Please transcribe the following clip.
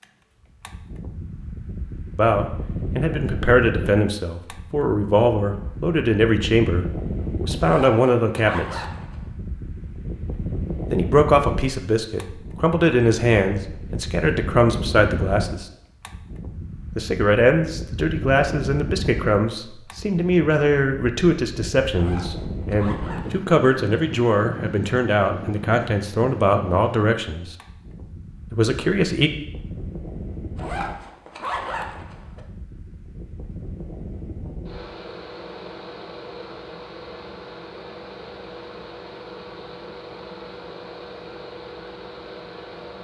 Bao, and had been prepared to defend himself, for a revolver, loaded in every chamber, was found on one of the cabinets. Then he broke off a piece of biscuit, crumbled it in his hands, and scattered the crumbs beside the glasses. The cigarette ends, the dirty glasses, and the biscuit crumbs seemed to me rather gratuitous deceptions, and 2 cupboards and every drawer had been turned out and the contents thrown about in all directions. It was a curious